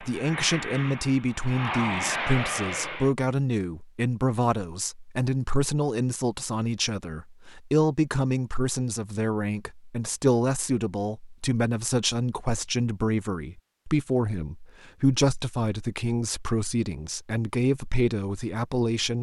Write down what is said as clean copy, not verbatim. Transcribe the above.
The ancient enmity between these princes broke out anew in bravados and in personal insults on each other, ill-becoming persons of their rank, and still less suitable to men of such unquestioned bravery, before him, who justified the king's proceedings and gave Peto the appellation